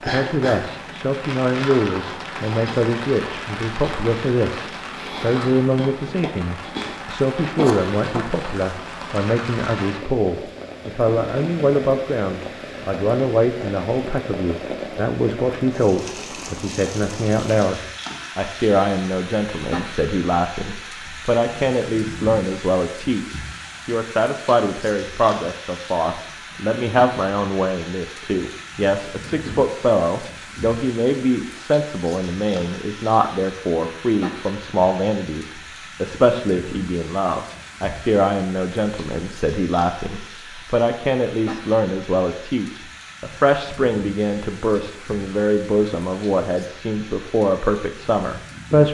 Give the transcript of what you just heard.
Add to that, self-denying rulers may make others rich and be popular for this. Those are among the deceiving. A selfish ruler might be popular by making others poor. If I were only well above ground, I'd run away from the whole pack of you. That was what he thought, but he said nothing out loud. I fear I am no gentleman, said he, laughing, but I can at least learn as well as teach. You are satisfied with Harry's progress so far. Let me have my own way in this too. Yes, a 6-foot fellow, though he may be sensible in the main, is not therefore free from small vanities, especially if he be in love. I fear I am no gentleman, said he, laughing, but I can at least learn as well as teach. A fresh spring began to burst from the very bosom of what had seemed before a perfect summer.